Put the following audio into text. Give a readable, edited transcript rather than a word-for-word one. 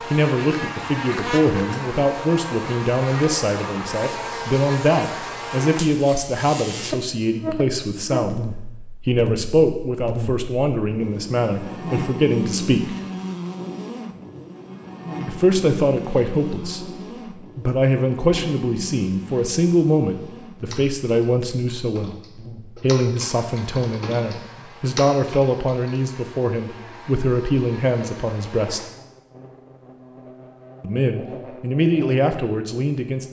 He never looked at the figure before him without first looking down on this side of himself, then on that, as if he had lost the habit of associating place with sound. He never spoke without first wandering in this manner and forgetting to speak. At first I thought it quite hopeless, but I have unquestionably seen, for a single moment, the face that I once knew so well. Hailing his softened tone and manner, his daughter fell upon her knees before him, with her appealing hands upon his breast. In, and immediately afterwards leaned against